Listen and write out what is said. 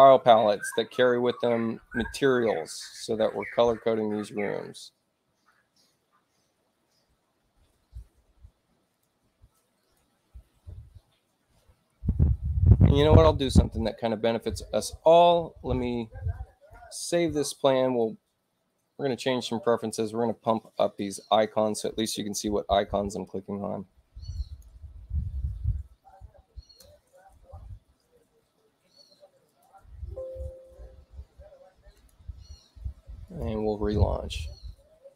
tile palettes that carry with them materials so that we're color coding these rooms. And you know what? I'll do something that kind of benefits us all. Let me save this plan. We're going to change some preferences. We're going to pump up these icons so at least you can see what icons I'm clicking on. And we'll relaunch.